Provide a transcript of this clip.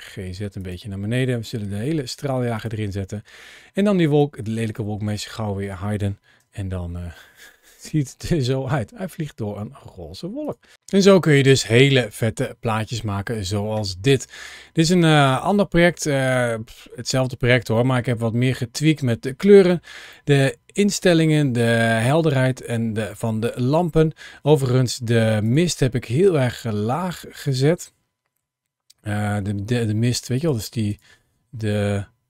GZ een beetje naar beneden. We zullen de hele straaljager erin zetten. En dan die wolk, de lelijke wolkmeester, gauw weer hiden. En dan ziet het er zo uit. Hij vliegt door een roze wolk. En zo kun je dus hele vette plaatjes maken zoals dit. Dit is een ander project. Hetzelfde project hoor, maar ik heb wat meer getweakt met de kleuren. De instellingen, de helderheid en van de lampen. Overigens, de mist heb ik heel erg laag gezet. De mist, weet je wel, dus